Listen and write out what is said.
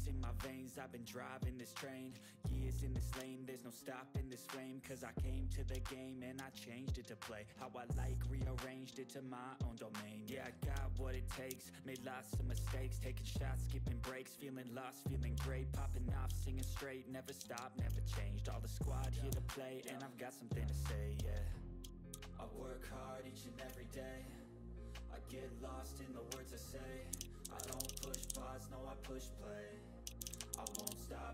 in my veins, I've been driving this train. Years in this lane, there's no stopping this flame. Cause I came to the game and I changed it to play how I like, rearranged it to my own domain. Yeah, I got what it takes, made lots of mistakes, taking shots, skipping breaks, feeling lost, feeling great, popping off, singing straight, never stopped, never changed. All the squad here to play, and I've got something to say, yeah. I work hard each and every day, I get lost in the words I say. I don't push pause, no I push play. I won't stop